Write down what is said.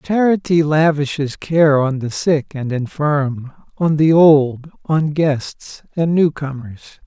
Charity lavishes care on the sick and infirm, on the old, on guests and newcomers.